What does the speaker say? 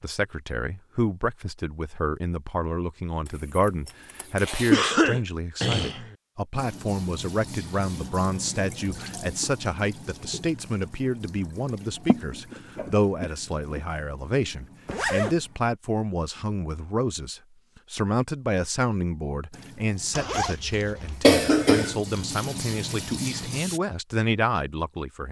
The secretary, who breakfasted with her in the parlor looking onto the garden, had appeared strangely excited. A platform was erected round the bronze statue at such a height that the statesman appeared to be one of the speakers, though at a slightly higher elevation, and this platform was hung with roses, surmounted by a sounding board, and set with a chair and table. He sold them simultaneously to east and west, then he died, luckily for him.